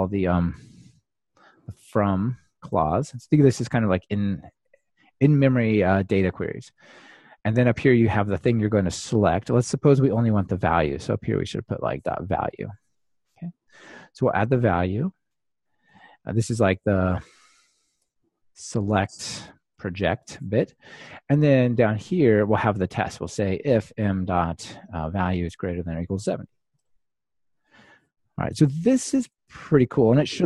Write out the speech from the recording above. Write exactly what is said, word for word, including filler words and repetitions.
the um the from clause. So think of this as kind of like in in memory uh, data queries. And then up here you have the thing you're going to select. Let's suppose we only want the value. So up here we should put like dot value. Okay. So we'll add the value. Uh, this is like the select project bit. And then down here we'll have the test. We'll say if m dot uh, value is greater than or equals seventy. All right. So this is pretty cool, and it should